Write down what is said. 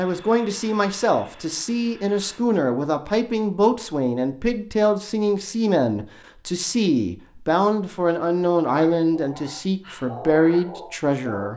I was going to see myself, to sea in a schooner with a piping boatswain and pig-tailed singing seamen, to sea, bound for an unknown island and to seek for buried treasure.